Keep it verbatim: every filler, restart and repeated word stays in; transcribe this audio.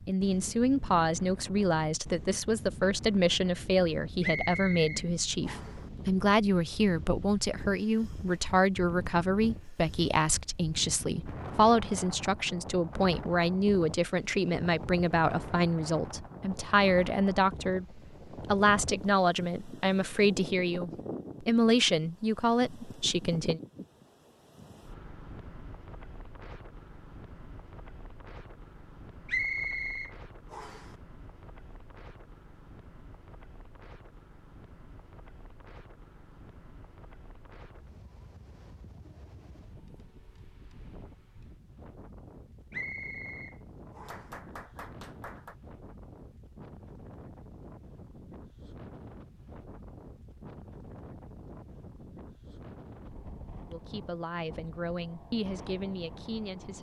In the ensuing pause, Noakes realized that this was the first admission of failure he had ever made to his chief. "I'm glad you were here, but won't it hurt you? Retard your recovery?" Becky asked anxiously. "Followed his instructions to a point where I knew a different treatment might bring about a fine result. I'm tired, and the doctor... A last acknowledgement. I am afraid to hear you." "Immolation, you call it?" she continued. Will keep alive and growing. He has given me a keen anticipation